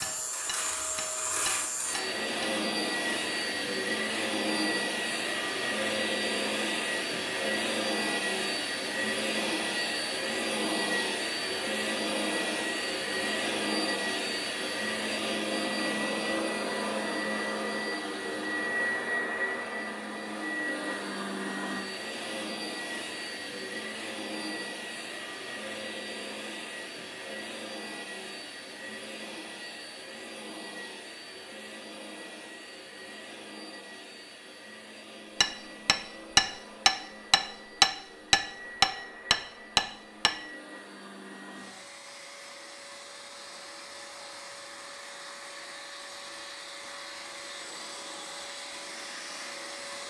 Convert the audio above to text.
(no speech)